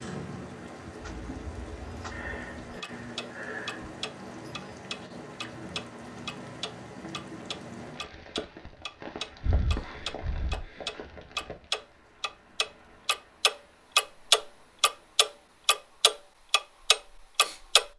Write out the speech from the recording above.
(no speech)